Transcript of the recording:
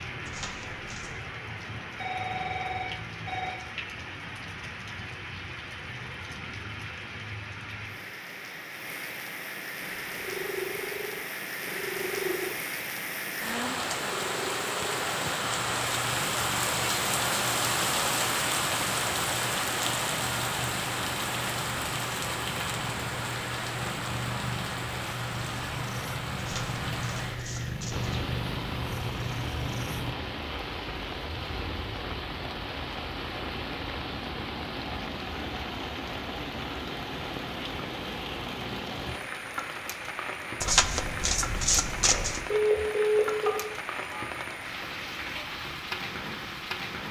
(no speech)